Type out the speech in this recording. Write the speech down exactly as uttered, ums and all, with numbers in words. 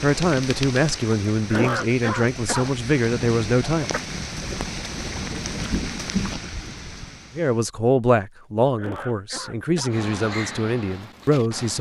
For a time, the two masculine human beings ate and drank with so much vigor that there was no time. Hair was coal black, long and coarse, increasing his resemblance to an Indian. Rose, he saw